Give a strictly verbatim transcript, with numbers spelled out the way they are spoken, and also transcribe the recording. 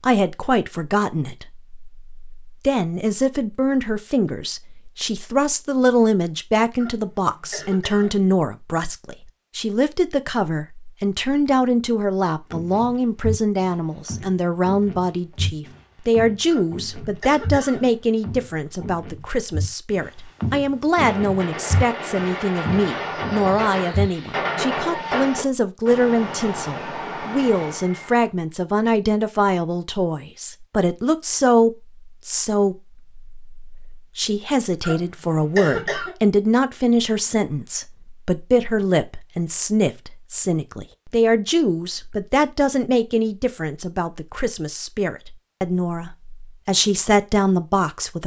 I had quite forgotten it." Then, as if it burned her fingers, she thrust the little image back into the box and turned to Nora brusquely. She lifted the cover and turned out into her lap the long imprisoned animals and their round-bodied chief. "They are Jews, but that doesn't make any difference about the Christmas spirit. I am glad no one expects anything of me, nor I of anyone." She caught glimpses of glitter and tinsel, wheels and fragments of unidentifiable toys. But it looked so, so... She hesitated for a word and did not finish her sentence, but bit her lip and sniffed cynically. "They are Jews, but that doesn't make any difference about the Christmas spirit," said Nora, as she set down the box with